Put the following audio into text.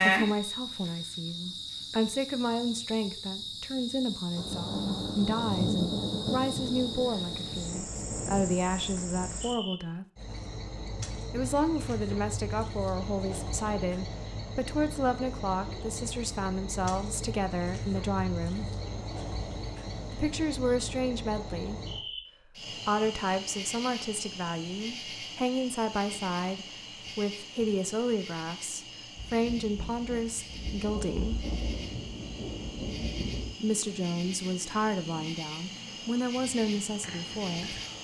I kill myself when I see you. I'm sick of my own strength that turns in upon itself and dies and rises newborn like a phoenix out of the ashes of that horrible death. It was long before the domestic uproar wholly subsided, but towards 11 o'clock the sisters found themselves together in the drawing room. The pictures were a strange medley. Autotypes of some artistic value, hanging side by side with hideous oleographs, framed in ponderous gilding. Mr. Jones was tired of lying down when there was no necessity for it.